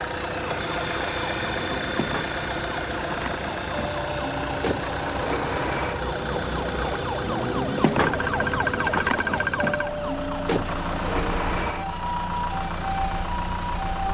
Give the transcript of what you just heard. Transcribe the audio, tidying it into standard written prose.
(no speech)